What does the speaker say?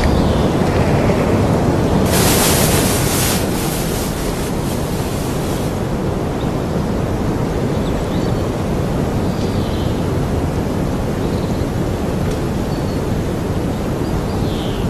(no speech)